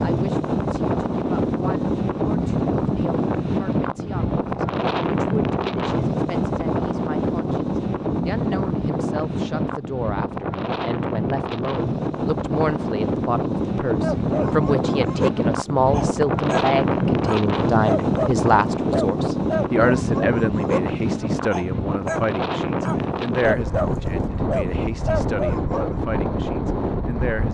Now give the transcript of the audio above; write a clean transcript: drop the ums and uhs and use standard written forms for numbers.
I wish Putin to give up while looking forward to the Marketsianos, which would diminish his expenses and ease my conscience. The unknown himself shut the door after him, and when left alone, looked mournfully at the bottom of the purse, from which he had taken a small silken bag containing the diamond, his last resource. The artist had evidently made a hasty study of one of the fighting machines, and there his knowledge ended.